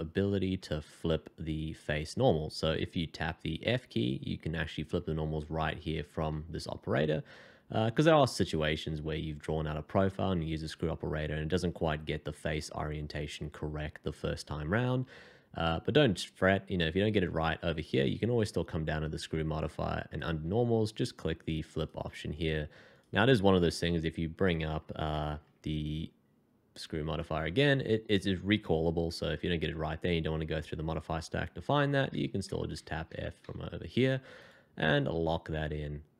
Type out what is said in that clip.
ability to flip the face normals. So if you tap the F key, you can actually flip the normals right here from this operator. Because there are situations where you've drawn out a profile and you use a screw operator and it doesn't quite get the face orientation correct the first time round. But don't fret, you know, if you don't get it right over here, you can always still come down to the screw modifier and under normals, just click the flip option here. Now it is one of those things, if you bring up the screw modifier again, it is recallable. So if you don't get it right there, you don't want to go through the modify stack to find that, you can still just tap F from over here and lock that in